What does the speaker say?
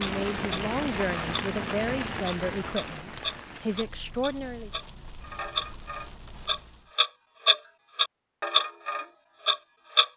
He made his long journeys with a very slender equipment. His extraordinarily...